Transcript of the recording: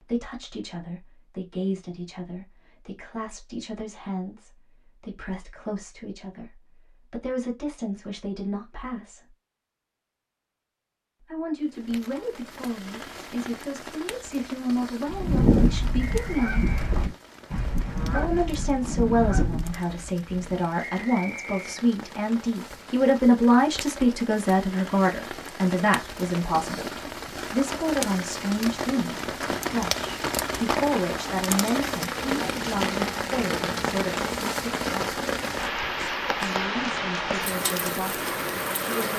They touched each other, they gazed at each other, they clasped each other's hands, they pressed close to each other, but there was a distance which they did not pass. "I want you to be ready before me. Is it first please if you are not well, it should be good now." No one understands so well as a woman how to say things that are, at once, both sweet and deep. He would have been obliged to speak to Cosette of her garter, and that was impossible. This bordered on a strange thing, flesh, before which that immense and huge large cold in a sort of cystic blood. And the least in figure was a doctor. It was